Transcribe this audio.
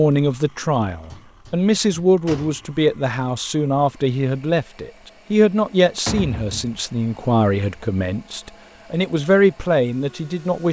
morning of the trial, and Mrs. Woodward was to be at the house soon after he had left it. He had not yet seen her since the inquiry had commenced, and it was very plain that he did not wish